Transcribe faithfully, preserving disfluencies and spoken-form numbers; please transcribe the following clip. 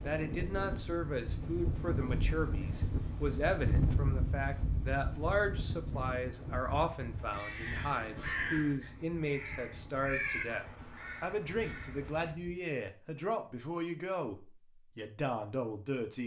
That it did not serve as food for the mature bees was evident from the fact that large supplies are often found in hives whose inmates have starved to death. Have a drink to the glad new year, a drop before you go. You darned old dirty